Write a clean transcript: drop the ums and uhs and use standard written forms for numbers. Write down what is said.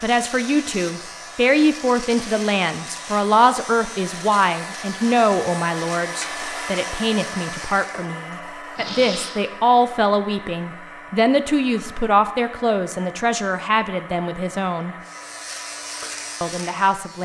But as for you two, fare ye forth into the lands, for Allah's earth is wide, and know, O my lords, that it paineth me to part from you." At this they all fell a-weeping. Then the two youths put off their clothes, and the treasurer habited them with his own. In the house of